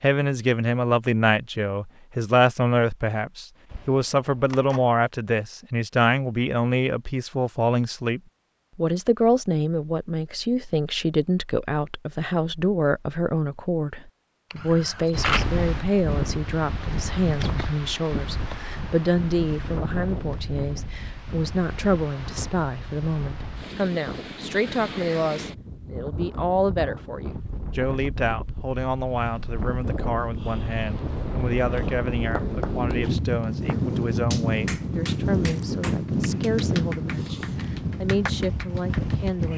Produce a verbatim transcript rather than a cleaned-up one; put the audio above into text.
Heaven has given him a lovely night, Joe, his last on earth, perhaps. He will suffer but little more after this, and his dying will be only a peaceful falling asleep." "What is the girl's name, and what makes you think she didn't go out of the house door of her own accord?" The boy's face was very pale as he dropped his hands between his shoulders, but Dundee, from behind the portieres, was not troubling to spy for the moment. "Come now, straight talk, Moneylaws, and it'll be all the better for you." Joe leaped out, holding on the while to the rim of the car with one hand, and with the other gathering up a quantity of stones equal to his own weight. "Yours trembling so that I can scarcely hold a match. I made shift to light the candle